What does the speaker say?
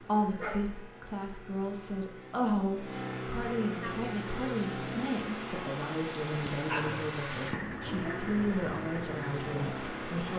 All the fifth-class girls said, "Oh!" partly in excitement, partly in dismay. But the wise woman bent a little lower. She threw her arms around her neck and held